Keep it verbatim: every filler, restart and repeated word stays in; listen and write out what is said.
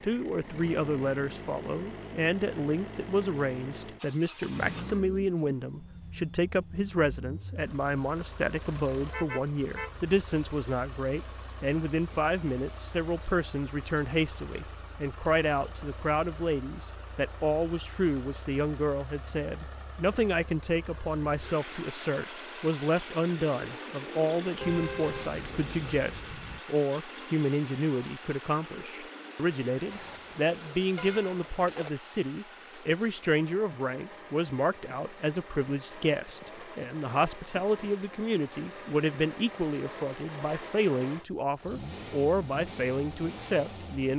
Two or three other letters followed, and at length it was arranged that Mister Maximilian Wyndham should take up his residence at my monastic abode for one year. The distance was not great, and within five minutes several persons returned hastily, and cried out to the crowd of ladies that all was true which the young girl had said. Nothing I can take upon myself to assert was left undone of all that human foresight could suggest, or human ingenuity could accomplish. Originated, that being given on the part of the city, every stranger of rank was marked out as a privileged guest, and the hospitality of the community would have been equally affronted by failing to offer or by failing to accept the